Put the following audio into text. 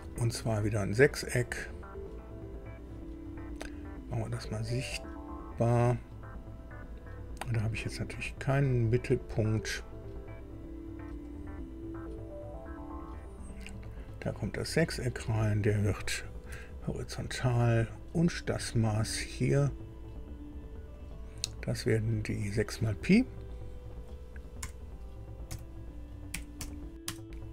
Und zwar wieder ein Sechseck. Machen wir das mal sichtbar. Und da habe ich jetzt natürlich keinen Mittelpunkt. Da kommt das Sechseck rein, der wird horizontal und das Maß hier, das werden die 6 mal Pi.